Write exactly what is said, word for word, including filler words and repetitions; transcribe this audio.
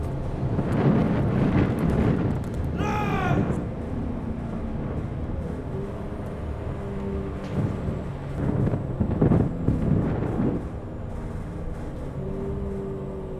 (no speech)